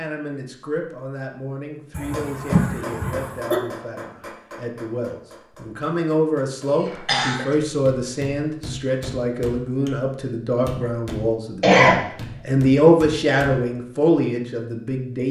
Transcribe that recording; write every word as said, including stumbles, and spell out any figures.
Hanneman its grip on that morning, three days after he had let down the clap at the wells. When coming over a slope, he first saw the sand stretched like a lagoon up to the dark brown walls of the camp, and the overshadowing foliage of the big date